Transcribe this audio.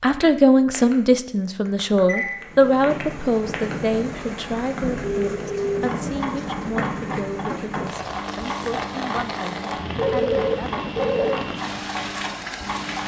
After going some distance from the shore, the rabbit proposed that they should try their paddles and see which one could go the quickest. 1 foot in one hand and the other in the mouth.